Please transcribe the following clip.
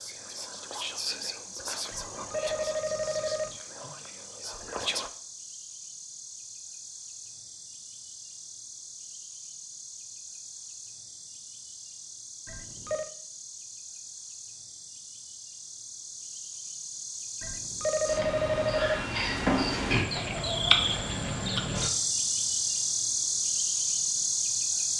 (no speech)